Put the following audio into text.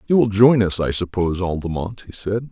"You will join us, I suppose, Altamont," he said.